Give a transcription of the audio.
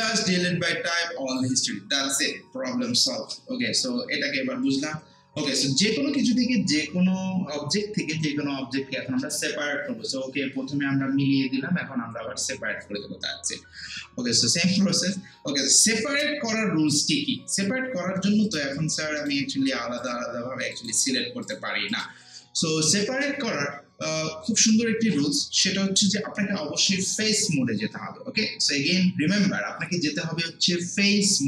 Just delete by type all history. That's it. Problem solved. Okay, so এটাকে এবার বুঝলাম। Okay, so যে কোনো কিছু থেকে যে কোনো অবজেক্ট থেকে যে কোনো অবজেক্টকে এখন আমরা সেপারেট করব। সো ওকে, প্রথমে আমরা মিলিয়ে দিলাম, এখন আমরা আবার সেপারেট করে দেব। that's it. Okay, so same process. Okay, separate করার রুলস কি? সেপারেট করার জন্য তো এখন স্যার আমি অ্যাকচুয়ালি আলাদা ভাবে অ্যাকচুয়ালি সিলেক্ট করতে পারি না। সো সেপারেট করার খুব সুন্দর একটি রুলস, সেটা হচ্ছে যে আপনাকে অবশ্যই ফেস মোডে যেতে হবে। ওকে, সো এগেইন রিমেম্বার, আপনাকে যেতে হবে হচ্ছে ফেস